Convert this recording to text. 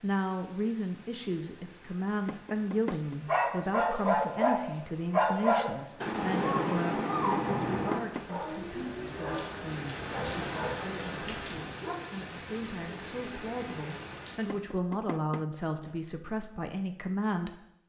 Now reason issues its commands unyieldingly, without promising anything to the inclinations, and, as it were, with disregard and contempt towards the claims, which are so presumptuous and at the same time so plausible, and which will not allow themselves to be suppressed by any command.